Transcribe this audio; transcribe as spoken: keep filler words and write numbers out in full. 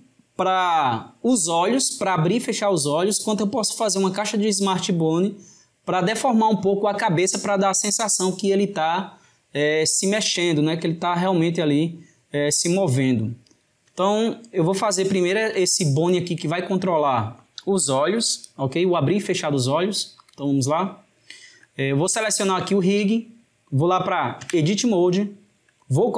para os olhos, para abrir e fechar os olhos, quanto eu posso fazer uma caixa de Smart Bone para deformar um pouco a cabeça, para dar a sensação que ele está é, se mexendo, né? Que ele está realmente ali é, se movendo. Então, eu vou fazer primeiro esse bone aqui que vai controlar os olhos, ok? O abrir e fechar dos olhos. Então, vamos lá. É, eu vou selecionar aqui o rig, vou lá para Edit Mode, vou